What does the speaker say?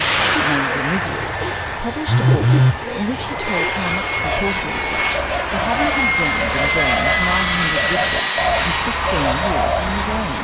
and Remedios, published a book in which he told how much he thought of himself for having condemned and burned 900 witches and 16 years in the rain.